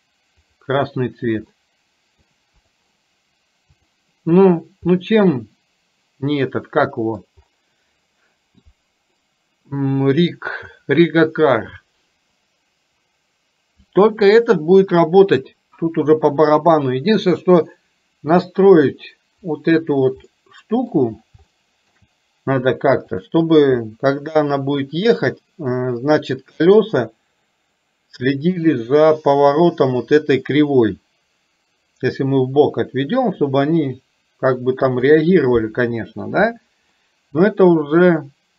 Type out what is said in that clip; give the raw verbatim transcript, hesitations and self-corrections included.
красный цвет. Ну, ну чем не этот, как его? Рик, Ригакар. Только этот будет работать. Тут уже по барабану. Единственное, что настроить вот эту вот штуку надо как-то, чтобы когда она будет ехать, значит, колеса следили за поворотом вот этой кривой. Если мы в бок отведем, чтобы они как бы там реагировали, конечно, да. Но это уже